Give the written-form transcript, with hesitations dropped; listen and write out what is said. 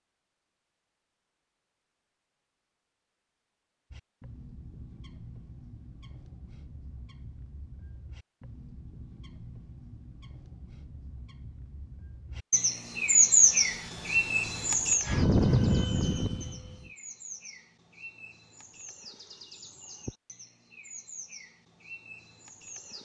(no speech)